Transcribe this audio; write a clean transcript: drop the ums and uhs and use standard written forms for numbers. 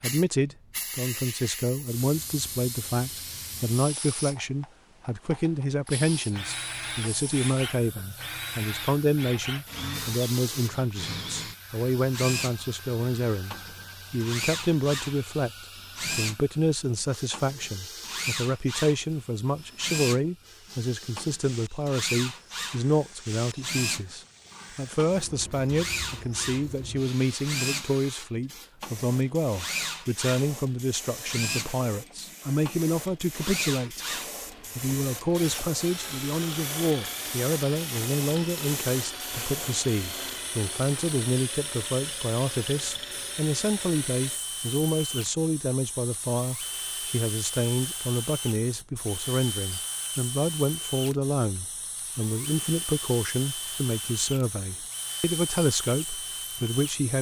admitted Don Francisco at once displayed the fact that night reflection had quickened his apprehensions of the city of Maracaibo and his condemnation of Edna's intransigence. Away went Don Francisco on his errand, using Captain Blood to reflect, with bitterness and satisfaction, that a reputation for as much chivalry as is consistent with piracy is not without its uses. At first the Spaniard had conceived that she was meeting the victorious fleet of Don Miguel, returning from the destruction of the pirates, and make him an offer to capitulate, if he will accord his passage with the honours of war. The Arabella was no longer encased to put to sea. The Infanta was nearly kept afloat by artifice, and the San Felipe was almost as sorely damaged by the fire she had sustained from the buccaneers before surrendering. And Blood went forward alone, and with infinite precaution, to make his survey. With a telescope, with which he had